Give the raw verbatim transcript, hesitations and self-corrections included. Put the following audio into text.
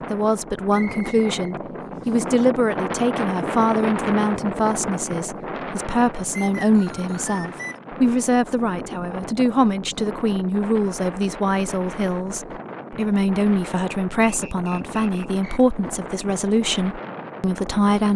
There was but one conclusion. He was deliberately taking her farther into the mountain fastnesses, his purpose known only to himself. We reserve the right, however, to do homage to the Queen who rules over these wise old hills. It remained only for her to impress upon Aunt Fanny the importance of this resolution, of the tired animal.